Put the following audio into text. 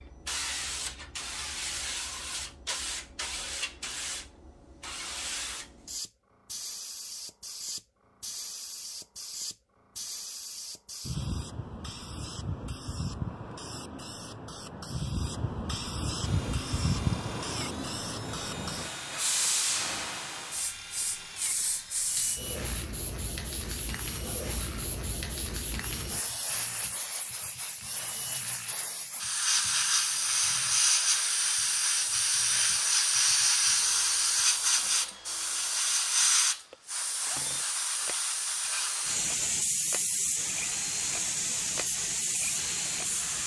(no speech)